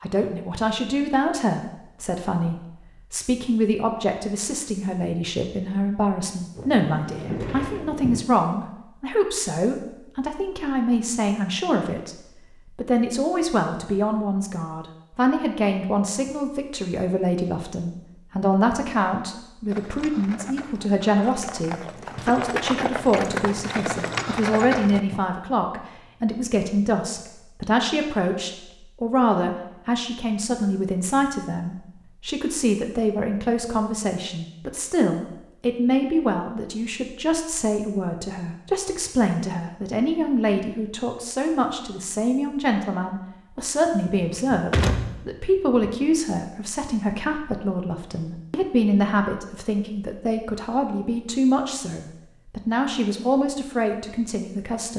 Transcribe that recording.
"I don't know what I should do without her," said Fanny, speaking with the object of assisting her ladyship in her embarrassment. "No, my dear, I think nothing is wrong. I hope so, and I think I may say I'm sure of it. But then it's always well to be on one's guard." Fanny had gained one signal victory over Lady Lufton, and on that account, with a prudence equal to her generosity, felt that she could afford to be submissive. It was already nearly 5 o'clock, and it was getting dusk, but as she approached, or rather, as she came suddenly within sight of them, she could see that they were in close conversation. "But still, it may be well that you should just say a word to her. Just explain to her that any young lady who talks so much to the same young gentleman will certainly be observed, that people will accuse her of setting her cap at Lord Lufton." She had been in the habit of thinking that they could hardly be too much so, but now she was almost afraid to continue the custom.